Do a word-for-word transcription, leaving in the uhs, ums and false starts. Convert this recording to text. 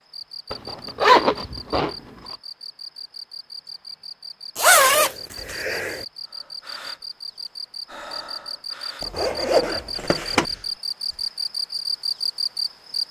(no speech)